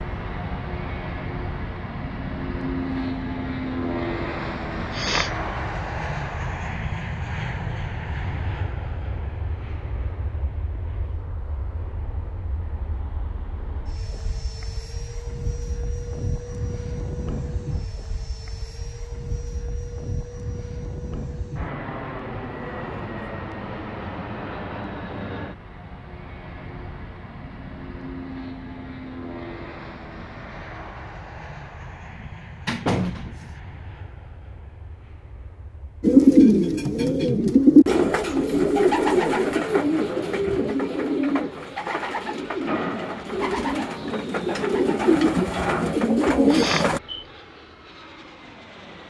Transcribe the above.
(no speech)